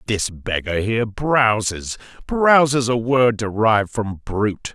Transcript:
This beggar here browses. Browse is a word derived from brute.